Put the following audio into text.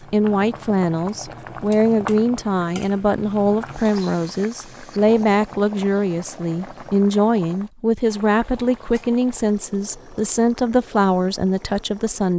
in white flannels, wearing a green tie and a buttonhole of primroses, lay back luxuriously, enjoying, with his rapidly quickening senses, the scent of the flowers and the touch of the sunbeams.